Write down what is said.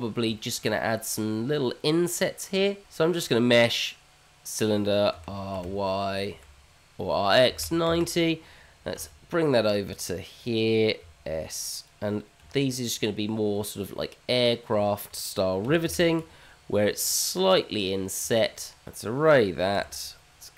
probably just going to add some little insets here. So I'm just going to mesh cylinder RY or RX 90. Let's bring that over to here, S. And these are just going to be more sort of like aircraft style riveting, where it's slightly inset. Let's array that. Let's